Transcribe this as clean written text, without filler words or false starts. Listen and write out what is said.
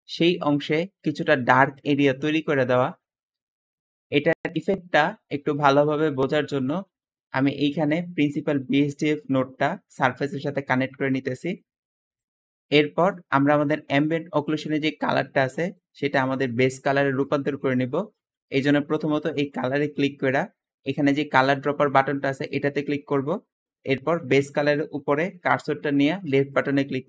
সেই অংশে কিছুটা ডার্ক এরিয়া তৈরি করে দেওয়া। এটার ইফেক্টটা একটু ভালোভাবে বোঝার জন্য আমি এইখানে প্রিন্সিপাল BSDF নোডটা সারফেসের সাথে কানেক্ট করে নিতেছি। এরপর আমরা আমাদের অ্যাম্বিয়েন্ট অক্লুশনে যে কালারটা আছে সেটা আমাদের বেস কালারে রূপান্তর করে নিব। এই জন্য প্রথমত এই কালারে ক্লিক করে এখানে যে কালার ড্রপার বাটনটা আছে এটাতে ক্লিক করব। এরপর বেস কালারের উপরে কার্সরটা নিয়ে লেফট বাটনে ক্লিক